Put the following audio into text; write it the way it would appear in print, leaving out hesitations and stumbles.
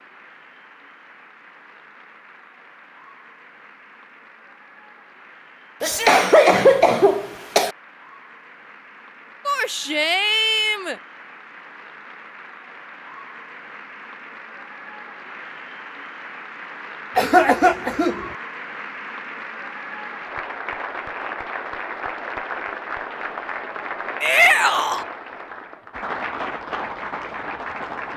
For shame!